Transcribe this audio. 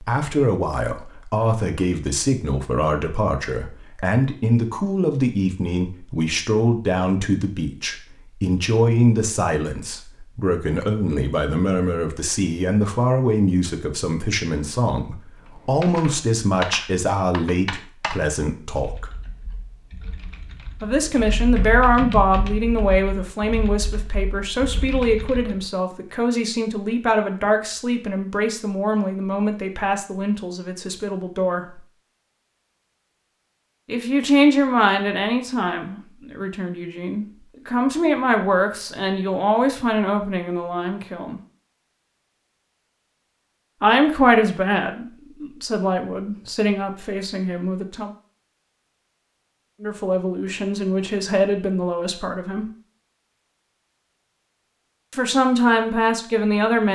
After a while, Arthur gave the signal for our departure, and in the cool of the evening we strolled down to the beach, enjoying the silence, broken only by the murmur of the sea and the faraway music of some fisherman's song, almost as much as our late, pleasant talk. Of this commission, the bare-armed Bob, leading the way with a flaming wisp of paper, so speedily acquitted himself that Cozy seemed to leap out of a dark sleep and embrace them warmly the moment they passed the lintels of its hospitable door. "If you change your mind at any time," returned Eugene, "come to me at my works, and you'll always find an opening in the lime kiln." "I am quite as bad," said Lightwood, sitting up facing him with a wonderful evolutions in which his head had been the lowest part of him. "For some time past, given the other men